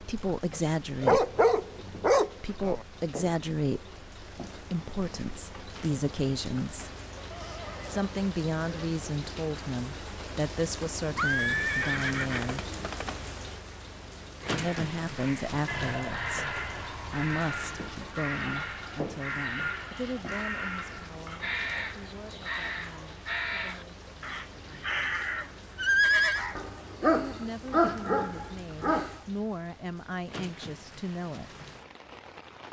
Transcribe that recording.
People exaggerate. People exaggerate importance these occasions. Something beyond reason told him that this was certainly a dying man. Whatever happens afterwards, I must keep going until then. If it had been in his power, he would at that moment have anointed him with incense. I have never even known his name, nor am I anxious to know it.